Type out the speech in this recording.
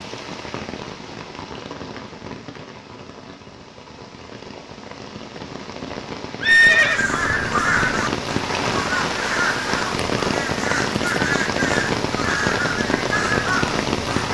(no speech)